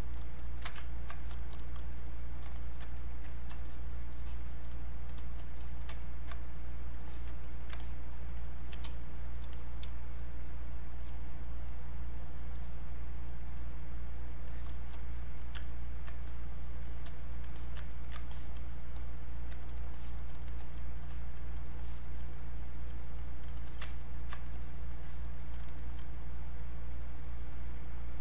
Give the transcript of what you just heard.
(no speech)